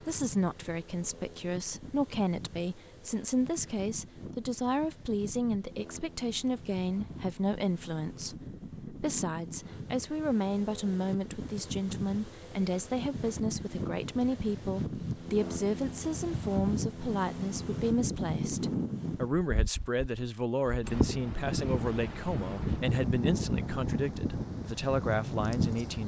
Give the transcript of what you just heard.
This is not very conspicuous, nor can it be, since in this case the desire of pleasing and the expectation of gain have no influence. Besides, as we remain but a moment with these gentlemen, and as they have business with a great many people, the observances and forms of politeness would be misplaced. A rumour had spread that his volor had been seen passing over Lake Como, and had been instantly contradicted. The telegraph lines in 18